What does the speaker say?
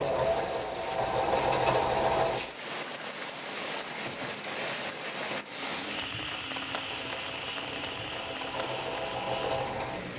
(no speech)